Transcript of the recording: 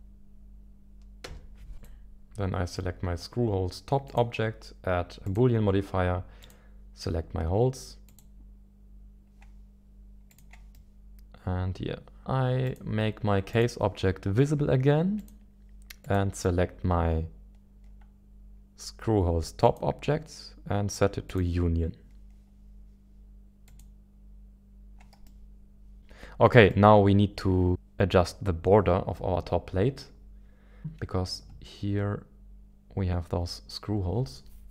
Then I select my screw holes topped object, add a Boolean modifier, select my holes. And here I make my case object visible again and select my screw holes top objects and set it to union. Okay, now we need to adjust the border of our top plate because here we have those screw holes.